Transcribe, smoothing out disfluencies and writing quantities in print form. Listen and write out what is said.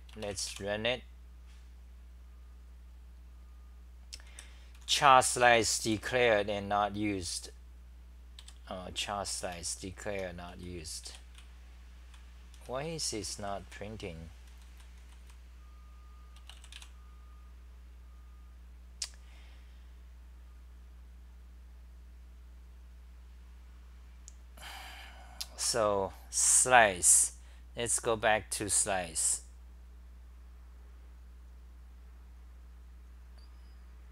Let's run it. Chart slice declared and not used. Chart slice declared not used. Why is it not printing? So slice, let's go back to slice.